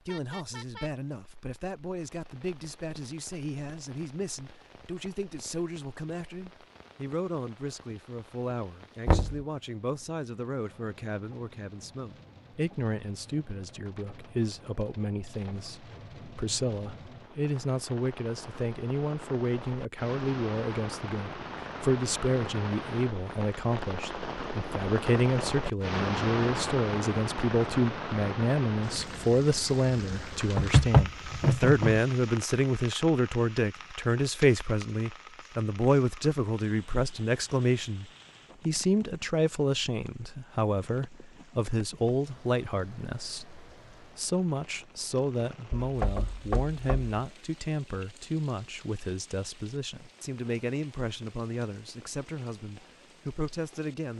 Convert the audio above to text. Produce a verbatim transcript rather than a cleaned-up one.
Stealing horses is bad enough, but if that boy has got the big dispatches you say he has and he's missing, don't you think that soldiers will come after him? He rode on briskly for a full hour, anxiously watching both sides of the road for a cabin or cabin smoke. Ignorant and stupid as Deerbrook is about many things, Priscilla, it is not so wicked as to thank anyone for waging a cowardly war against the good, for disparaging the able and accomplished, and fabricating and circulating injurious stories against people too magnanimous for the slander to understand. The third man, who had been sitting with his shoulder toward Dick, turned his face presently, and the boy with difficulty repressed an exclamation. He seemed a trifle ashamed, however, of his old lightheartedness. So much so that Mona warned him not to tamper too much with his disposition. It seemed to make any impression upon the others, except her husband, who protested again